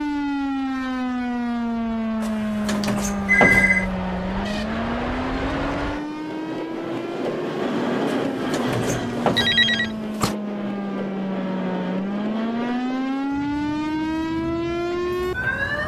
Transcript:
(no speech)